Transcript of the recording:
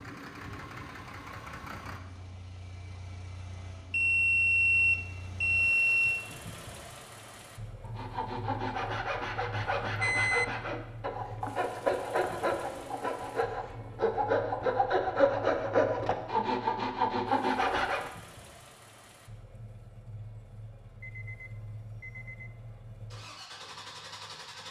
(no speech)